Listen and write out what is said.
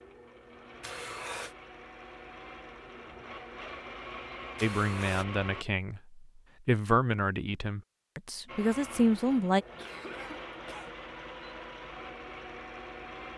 neighboring man than a king, if vermin are to eat him. Because it seems unlikely.